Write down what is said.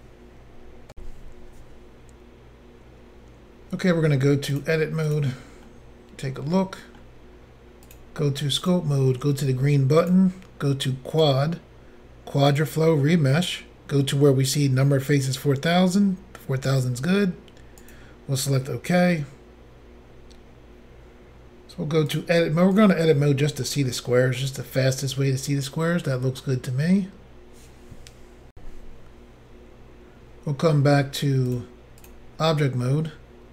Okay, we're going to go to edit mode, take a look, go to scope mode, go to the green button, go to quad, quadraflow remesh, go to where we see number of faces 4,000, 4,000 is good. We'll select OK. So we'll go to edit mode. We're going to edit mode just to see the squares, just the fastest way to see the squares. That looks good to me. We'll come back to object mode.